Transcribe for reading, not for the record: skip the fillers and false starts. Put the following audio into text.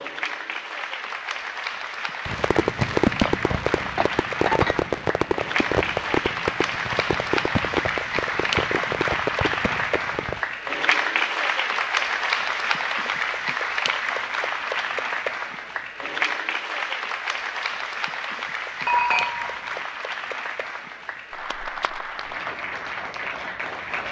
(no speech)